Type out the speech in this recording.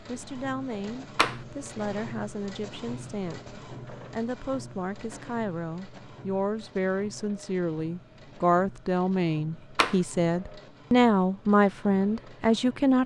Mr. Dalmain, this letter has an Egyptian stamp, and the postmark is Cairo. Yours very sincerely, Garth Dalmain, he said. Now, my friend, as you cannot